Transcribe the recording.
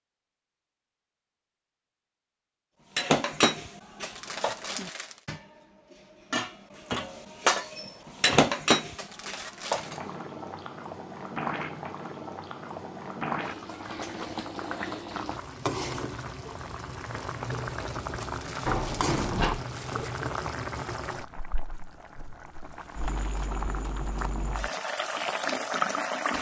(no speech)